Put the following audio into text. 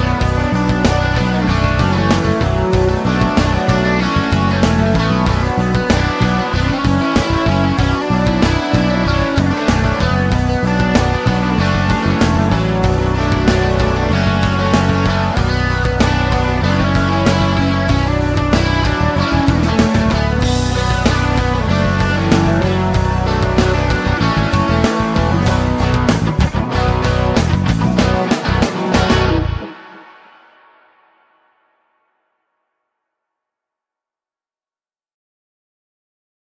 (no speech)